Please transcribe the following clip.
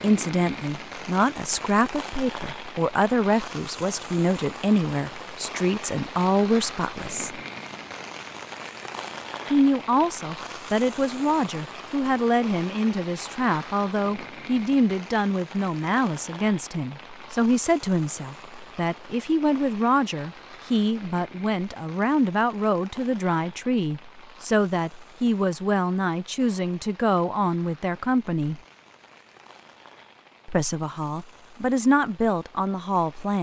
Incidentally, not a scrap of paper or other refuse was to be noted anywhere. Streets and all were spotless. He knew also that it was Roger who had led him into this trap, although he deemed it done with no malice against him. So he said to himself that if he went with Roger, he but went a roundabout road to the Dry Tree, so that he was well nigh choosing to go on with their company. The purpose of a hall, but is not built on the hall plan.